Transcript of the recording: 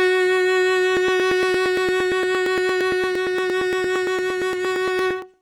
(no speech)